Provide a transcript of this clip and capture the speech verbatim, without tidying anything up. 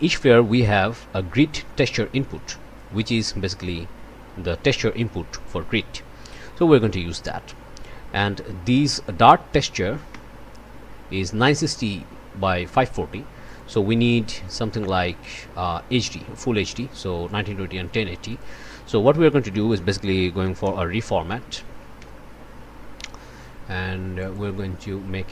each flare we have a grid texture input, which is basically the texture input for grid. So we're going to use that, and these dart texture is nine sixty by five forty, so we need something like uh, H D, full H D, so nineteen twenty and ten eighty. So what we are going to do is basically going for a reformat, and uh, we're going to make